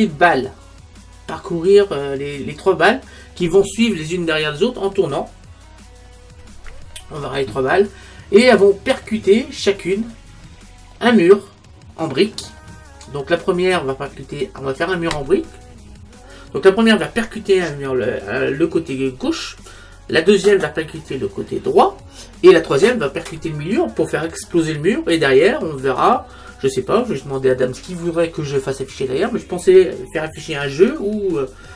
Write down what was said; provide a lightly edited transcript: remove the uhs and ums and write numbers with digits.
balles. Parcourir les 3 balles qui vont suivre les unes derrière les autres en tournant. On verra les 3 balles. Et elles vont percuter chacune un mur en briques. Donc la première va percuter, on va faire un mur en briques. Donc la première va percuter un mur le côté gauche. La deuxième va percuter le côté droit. Et la troisième va percuter le milieu pour faire exploser le mur. Et derrière, on verra, je sais pas, je vais demander à Dame ce qu'il voudrait que je fasse afficher derrière. Mais je pensais faire afficher un jeu où